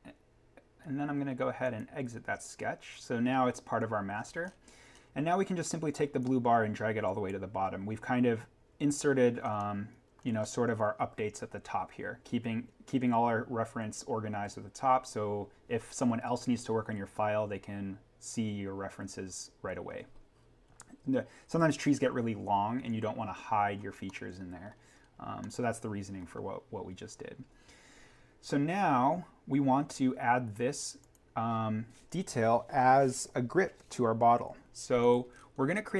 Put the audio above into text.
And then I'm going to go ahead and exit that sketch. So now it's part of our master. And now we can just simply take the blue bar and drag it all the way to the bottom. We've kind of inserted, you know, sort of our updates at the top here, keeping all our reference organized at the top. So if someone else needs to work on your file, they can see your references right away. Sometimes trees get really long and you don't want to hide your features in there. So that's the reasoning for what we just did. So now we want to add this detail as a grip to our bottle. So we're going to create